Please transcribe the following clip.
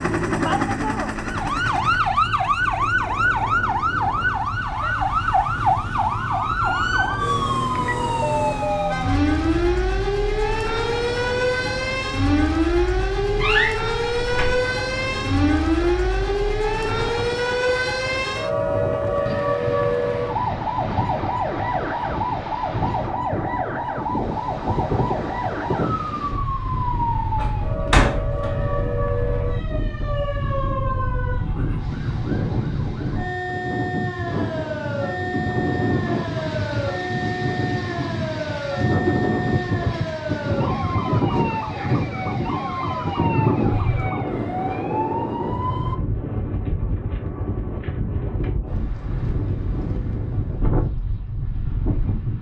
(no speech)